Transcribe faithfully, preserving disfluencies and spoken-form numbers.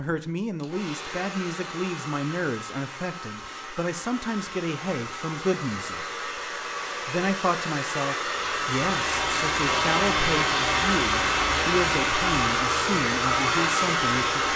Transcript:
hurt me in the least, bad music leaves my nerves unaffected, but I sometimes get a headache from good music. Then I thought to myself, yes, such a shallow page as you feels a pain as soon as you hear something which